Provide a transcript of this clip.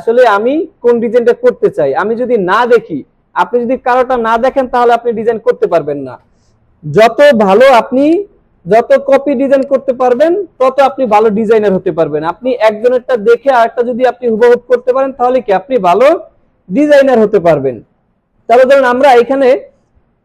আসলে আমি কোন ডিজাইনটা করতে চাই, আমি যদি না দেখি, আপনি যদি কারোটা না দেখেন তাহলে আপনি ডিজাইন করতে পারবেন না। যত ভালো আপনি যত কপি ডিজাইন করতে পারবেন তত আপনি ভালো ডিজাইনার হতে পারবেন। আপনি একজনেরটা দেখে আরেকটা যদি আপনি হুবহু করতে পারেন তাহলে কি আপনি ভালো ডিজাইনার হতে পারবেন। তাহলে ধরুন আমরা এখানে